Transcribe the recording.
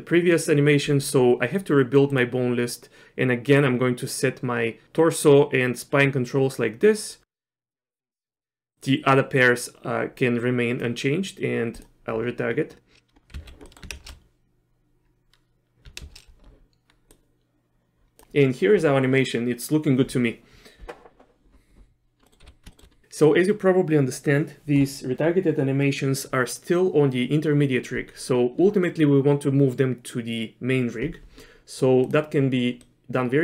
previous animation, so I have to rebuild my bone list. And again, I'm going to set my torso and spine controls like this. The other pairs can remain unchanged, and I'll retag it. And here is our animation. It's looking good to me. So as you probably understand, these retargeted animations are still on the intermediate rig. So ultimately we want to move them to the main rig. So that can be done very